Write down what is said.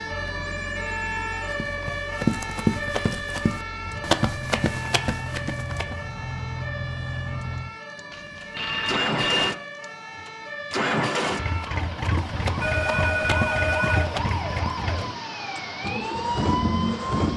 (no speech)